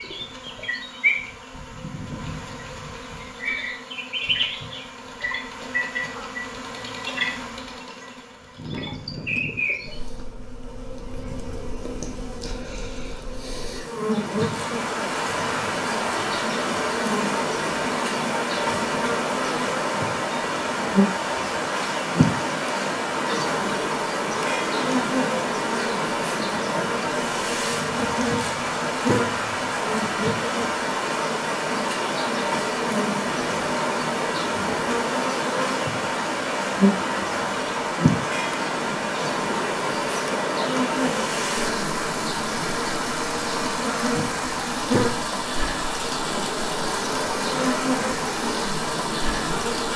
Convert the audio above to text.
(no speech)